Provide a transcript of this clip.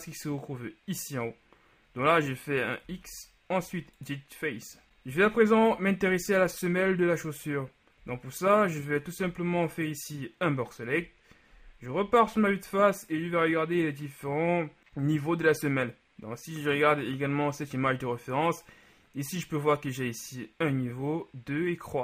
qui se retrouve ici en haut. Donc là, j'ai fait un X, ensuite edit face. Je vais à présent m'intéresser à la semelle de la chaussure. Donc pour ça, je vais tout simplement faire ici un box select. Je repars sur ma vue de face et je vais regarder les différents niveaux de la semelle. Donc si je regarde également cette image de référence, ici je peux voir que j'ai ici un niveau, 2 et 3.